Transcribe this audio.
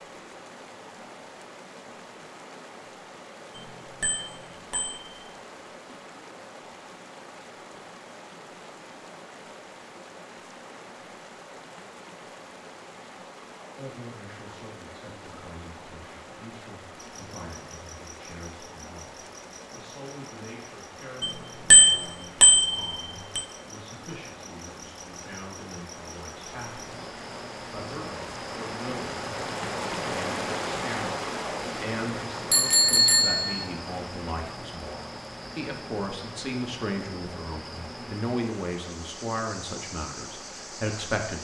He, of course, had seen the stranger with her uncle, and knowing the ways of the squire in such matters, had expected